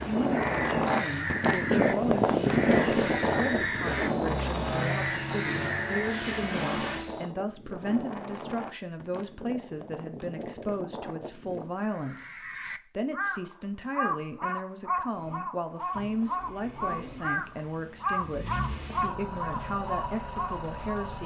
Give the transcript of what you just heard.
Even then, the geology is said to have split apart erosion throughout the city clear to the north, and thus prevented the destruction of those places that had been exposed to its full violence. Then it ceased entirely, and there was a calm, while the flames likewise sank and were extinguished. The ignorant how that execrable heresy